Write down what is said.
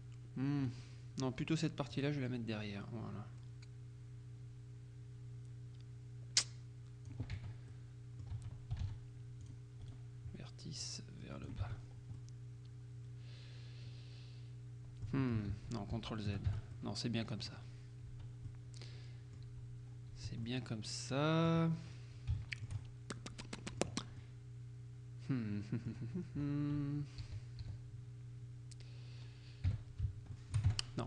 Non, plutôt cette partie-là, je vais la mettre derrière. Voilà. Vertice vers le bas. Non, CTRL Z. Non, c'est bien comme ça. C'est bien comme ça. Non,